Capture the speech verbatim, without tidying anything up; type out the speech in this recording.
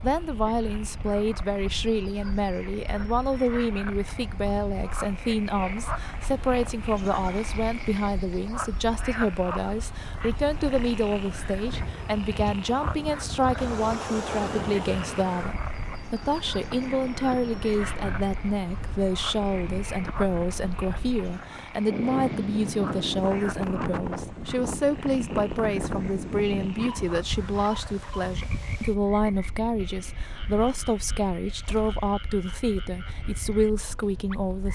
Then the violins played very shrilly and merrily, and one of the women with thick bare legs and thin arms, separating from the others, went behind the wings, adjusted her bodice, returned to the middle of the stage, and began jumping and striking one foot rapidly against the other. Natasha involuntarily gazed at that neck, those shoulders and pearls and coiffure, and admired the beauty of the shoulders and the pearls. She was so pleased by praise from this brilliant beauty that she blushed with pleasure. To the line of carriages, the Rostovs' carriage drove up to the theatre, its wheels squeaking over the